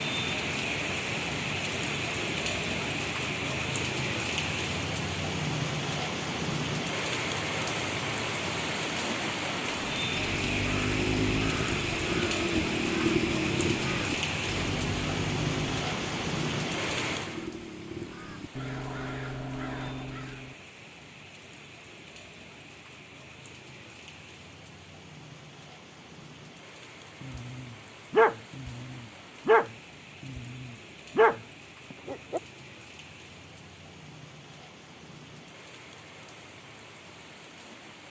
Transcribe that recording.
(no speech)